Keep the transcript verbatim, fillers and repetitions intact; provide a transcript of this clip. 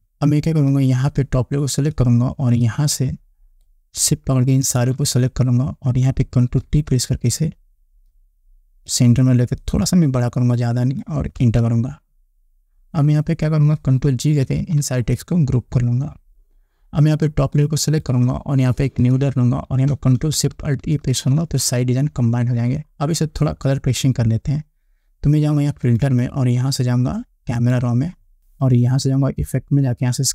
अब मैं क्या करूँगा, यहाँ पे टॉप लेयर को सेलेक्ट करूँगा और यहाँ से शिफ्ट पकड़ के इन सारे को सेलेक्ट करूँगा और यहाँ पे कंट्रोल टी प्रेस करके इसे सेंटर में लेकर थोड़ा सा मैं बड़ा करूँगा, ज़्यादा नहीं, और इंटर करूँगा। अब यहाँ पे क्या करूँगा, कंट्रोल जी करके इन सारे टेक्स्ट को ग्रुप कर लूँगा। अब यहाँ पे टॉप लेयर को सेलेक्ट करूँगा और यहाँ पे एक न्यू लेयर लूँगा और यहाँ पे कंट्रोल शिफ्ट अल्ट ई प्रेस करूँगा तो साइड डिज़ाइन कंबाइन हो जाएंगे। अब इसे थोड़ा कलर प्रेसिंग कर लेते हैं। तो मैं जाऊँगा यहाँ फिल्टर में और यहाँ से जाऊँगा कैमरा रॉ में और यहाँ से जाऊँगा इफेक्ट में, जाके यहाँ से